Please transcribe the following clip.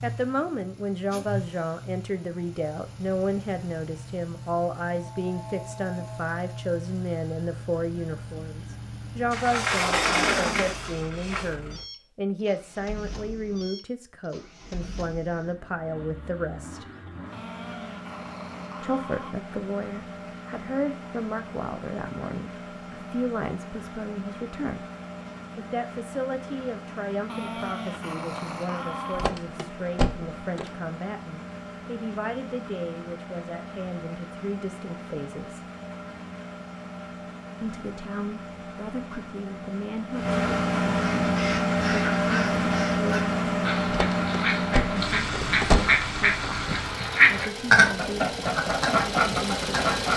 At the moment when Jean Valjean entered the redoubt, no one had noticed him, all eyes being fixed on the 5 chosen men and the 4 uniforms. Jean Valjean also had seen and heard, and he had silently removed his coat and flung it on the pile with the rest. Chelford, the lawyer, had heard from Mark Wilder that morning a few lines postponing his return. With that facility of triumphant prophecy which is one of the sources of strength in the French combatant, he divided the day which was at hand into 3 distinct phases. Into the town rather quickly with the man who